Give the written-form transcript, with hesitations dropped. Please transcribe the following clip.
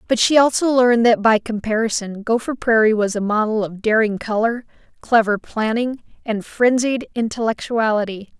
But she also learned that by comparison, Gopher Prairie was a model of daring color, clever planning, and frenzied intellectuality.